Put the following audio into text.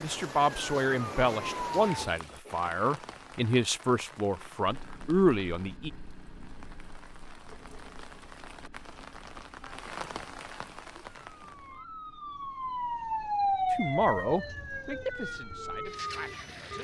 Mr. Bob Sawyer embellished one side of the fire in his first-floor front early on the evening. Tomorrow, magnificent sight of trash.